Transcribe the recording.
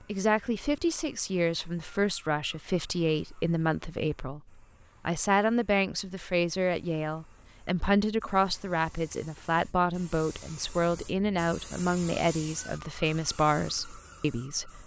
Exactly 56 years from the first rush of '58 in the month of April, I sat on the banks of the Fraser at Yale and punted across the rapids in a flat-bottomed boat and swirled in and out among the eddies of the famous bars. Babies